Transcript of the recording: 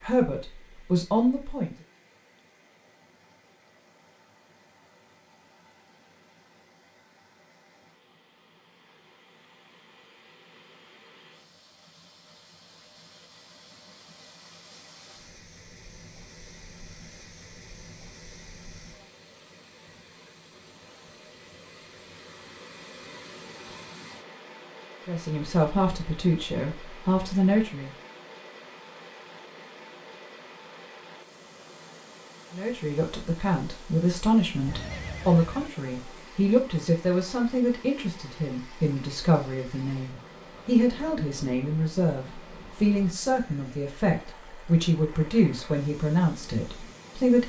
Herbert was on the point dressing himself half to Petruchio, half to the notary. The notary looked at the count with astonishment. On the contrary, he looked as if there was something that interested him in the discovery of the name. He had held his name in reserve, feeling certain of the effect which he would produce when he pronounced it, something that